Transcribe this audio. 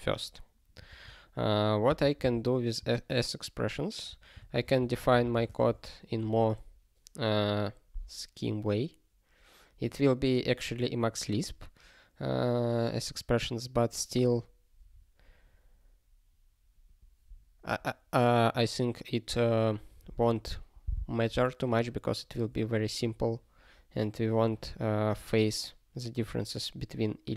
first. What I can do with S expressions, I can define my code in more scheme way. It will be actually Emacs Lisp S expressions, but still I think it won't matter too much because it will be very simple and we won't face the differences between